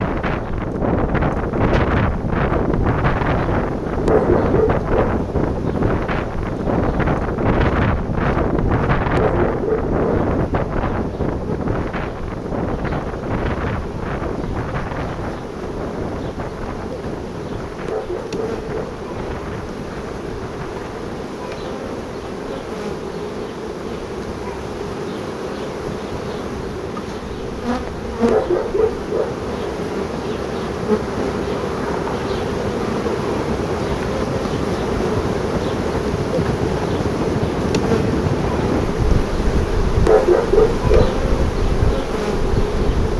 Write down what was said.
(no speech)